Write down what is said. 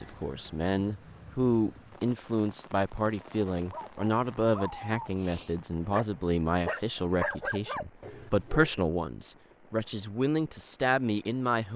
of course, men who, influenced by party feeling, are not above attacking methods and possibly my official reputation, but personal ones. Wretches willing to stab me in my